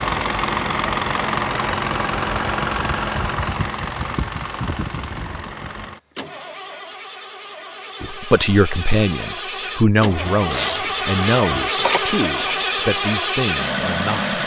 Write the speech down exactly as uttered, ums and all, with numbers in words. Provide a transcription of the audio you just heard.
But to your companion, who knows Rome, and knows, too, that these things are not